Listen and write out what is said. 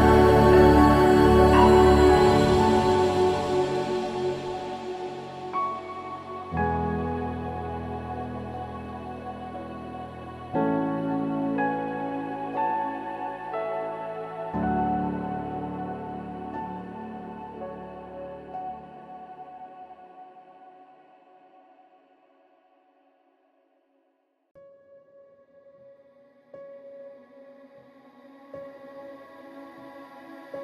(no speech)